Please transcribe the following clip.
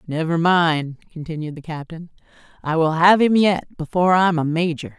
"Never mind," continued the captain. "I will have him yet before I'm a major."